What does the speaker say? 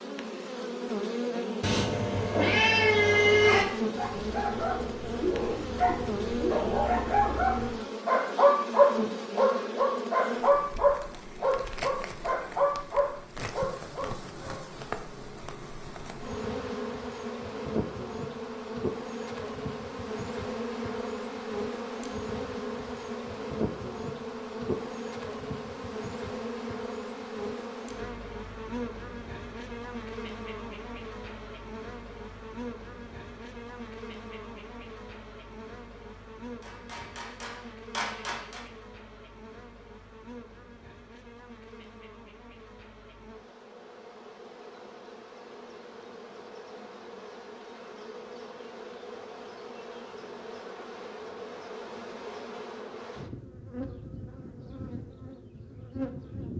(no speech)